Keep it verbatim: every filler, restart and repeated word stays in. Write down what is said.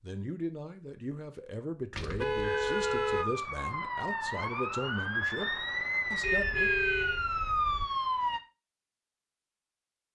Then you deny that you have ever betrayed the existence of this band outside of its own membership? Is that